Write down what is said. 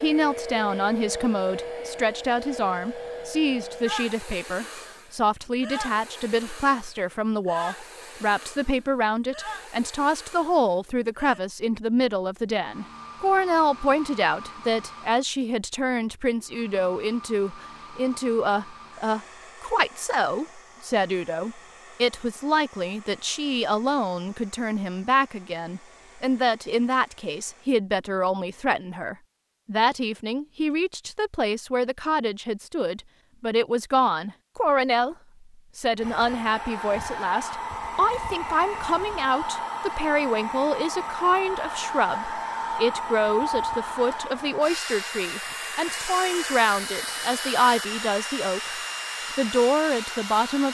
He knelt down on his commode, stretched out his arm, seized the sheet of paper, softly detached a bit of plaster from the wall, wrapped the paper round it, and tossed the whole through the crevice into the middle of the den. Coronel pointed out that as she had turned Prince Udo into "Quite so," said Udo, it was likely that she alone could turn him back again, and that in that case he had better only threaten her. That evening he reached the place where the cottage had stood, but it was gone. "Coronel," said an unhappy voice at last, "I think I'm coming out." The periwinkle is a kind of shrub. It grows at the foot of the oyster tree, and twines round it as the ivy does the oak. The door at the bottom of